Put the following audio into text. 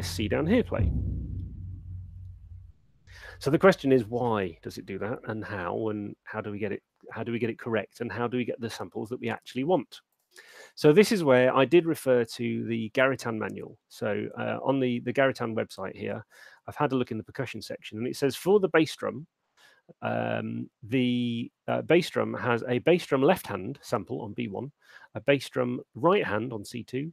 see down here play. So the question is, why does it do that, and how do we get it? How do we get it correct, and how do we get the samples that we actually want? So this is where I did refer to the Garitan manual. So on the Garitan website here, I've had a look in the percussion section, and it says for the bass drum, the bass drum has a bass drum left hand sample on B1, a bass drum right hand on C2,